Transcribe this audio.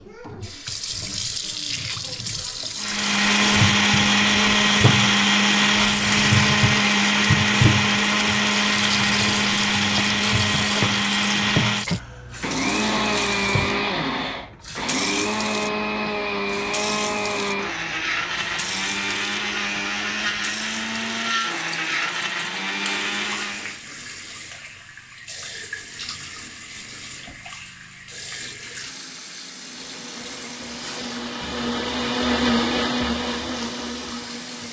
(no speech)